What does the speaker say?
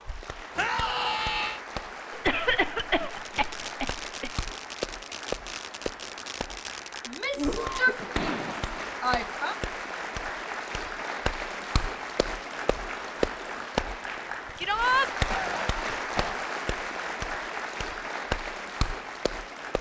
Mr. Peace, I come. Gidong!